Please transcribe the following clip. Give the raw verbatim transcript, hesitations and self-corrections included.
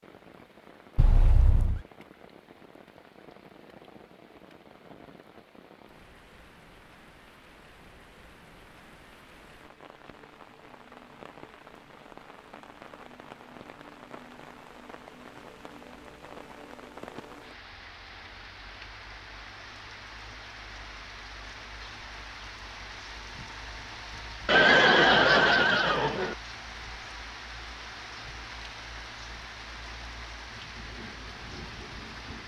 (no speech)